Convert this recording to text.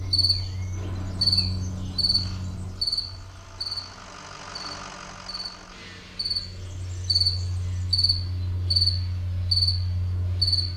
(no speech)